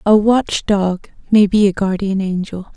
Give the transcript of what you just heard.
A watchdog may be a guardian angel.